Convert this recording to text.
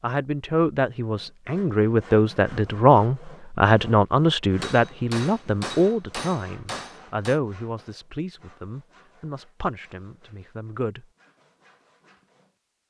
I had been told that he was angry with those that did wrong. I had not understood that he loved them all the time, although he was displeased with them and must punish them to make them good.